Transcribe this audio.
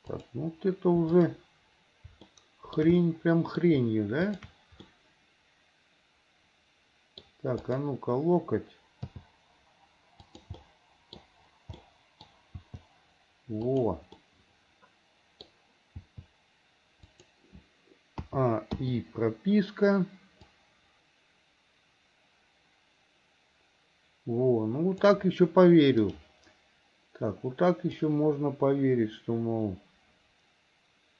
Так, вот это уже хрень, прям хренью, да? Так, а ну-ка, локоть. Во. А, и прописка. Во, ну вот так еще поверю. Так, вот так еще можно поверить, что, мол,